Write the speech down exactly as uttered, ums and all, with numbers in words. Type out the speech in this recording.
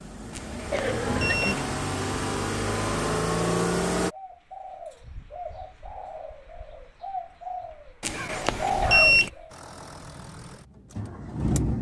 (no speech)